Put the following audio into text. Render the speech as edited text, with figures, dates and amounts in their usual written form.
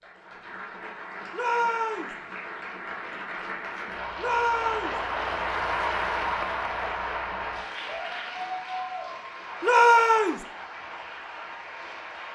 (no speech)